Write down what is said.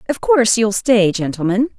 Of course you'll stay, gentlemen.